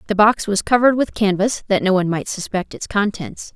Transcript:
The box was covered with canvas that no one might suspect its contents.